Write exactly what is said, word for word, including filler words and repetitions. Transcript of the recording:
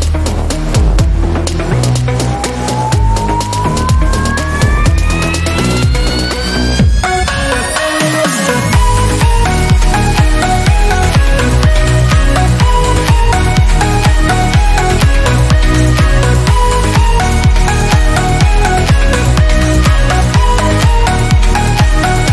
(no speech)